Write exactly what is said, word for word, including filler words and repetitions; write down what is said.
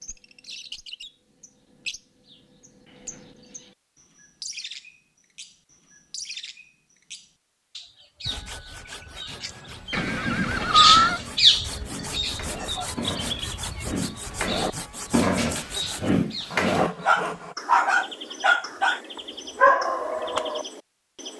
(no speech)